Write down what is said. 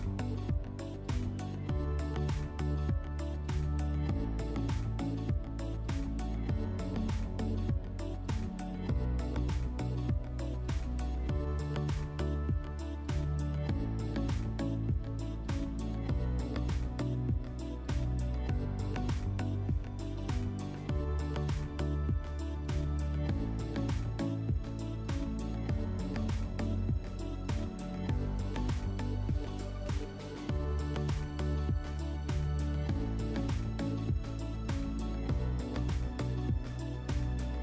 (no speech)